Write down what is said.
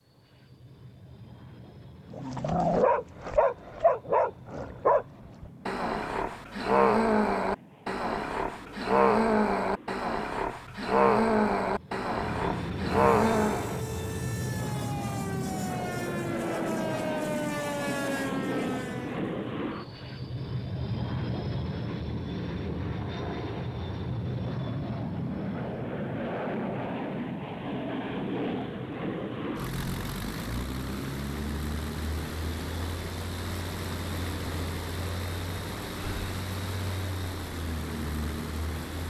(no speech)